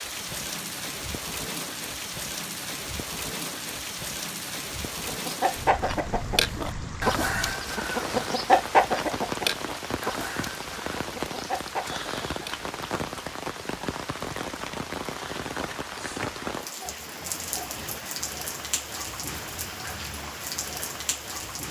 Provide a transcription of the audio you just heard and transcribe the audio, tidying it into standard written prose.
(no speech)